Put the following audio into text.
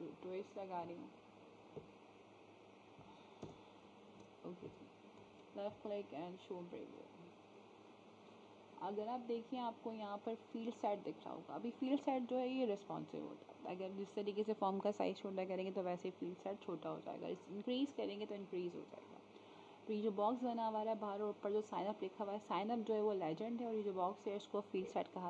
Twist लगा रही हूँ। Okay, left click and show preview. अगर आप देखिए आपको यहाँ पर फील्ड सेट दिख रहा होगा। अभी फील्ड सेट जो है ये रिस्पॉन्सिव होता है। अगर जिस तरीके से फॉर्म का साइज छोटा करेंगे तो वैसे फील्ड सेट छोटा हो जाएगा, इंक्रीज़ करेंगे तो इंक्रीज़ हो जाएगा। तो ये जो बॉक्स बना हुआ है बाहर और ऊपर जो साइन अप लिखा हुआ है, साइन अप जो है वो लेजेंड है और ये जो बॉक्स है इसको फील्ड सेट कहा